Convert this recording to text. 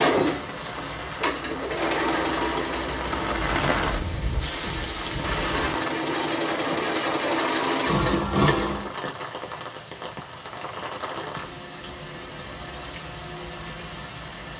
(no speech)